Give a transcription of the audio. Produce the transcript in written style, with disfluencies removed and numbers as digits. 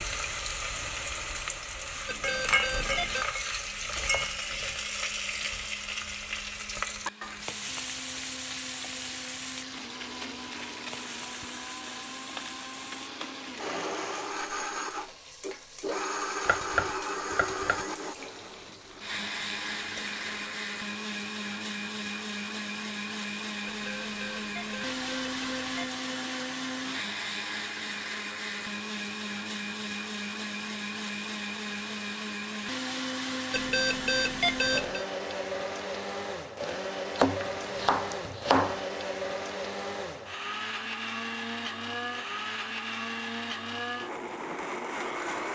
(no speech)